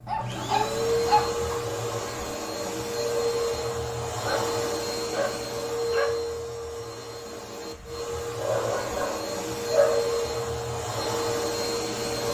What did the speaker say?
(no speech)